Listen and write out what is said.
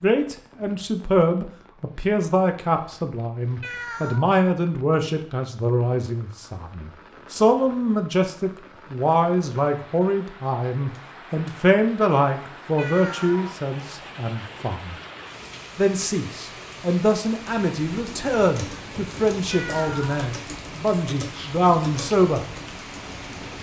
Great and superb appears thy cap sublime, admired and worshipped as the rising sun. Solemn, majestic, wise like hoary time, and famed alike for virtue, sense, and fun. Then cease, and thus in amity return to friendship I'll demand. Bungie, thou me sober.